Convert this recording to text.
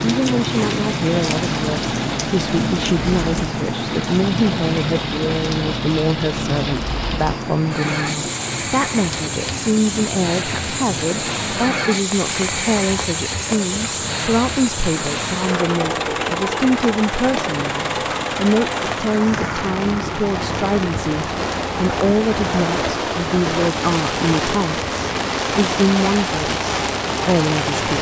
Even when she might not hear a lot of his speaking of his virtues, the more he heard her drearily, the more her servant, that fond demeanour, that messenger, seems an air haphazard, but it is not so careless as it seems. Throughout these papers stands a note, a distinctive and personal one, a note that tends at times towards stridency, and all that is next, as these words are, in italics, is in one place, all in other speak.